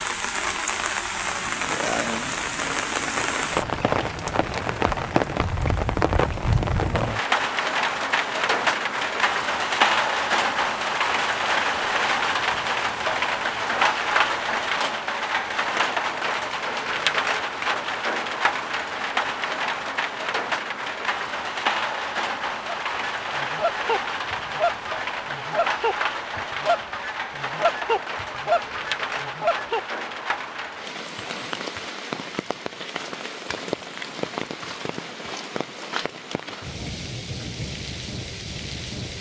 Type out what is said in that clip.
(no speech)